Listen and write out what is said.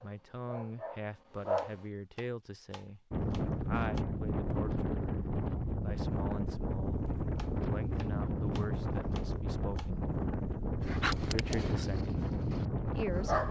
my tongue hath but a heavier tale to say. I play the torturer, lie small and small, to lengthen out the worst that must be spoken. Richard II. Ears